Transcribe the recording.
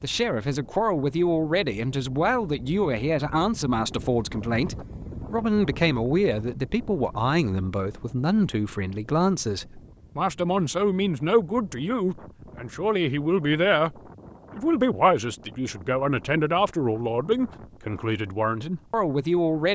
The sheriff has a quarrel with you already, and as well that you are here to answer Master Ford's complaint." Robin became aware that the people were eyeing them both with none too friendly glances. "Master Monceux means no good to you, and surely he will be there." "It will be wisest that you should go unattended after all, lordling," concluded Warrenton. "Quarrel with you already."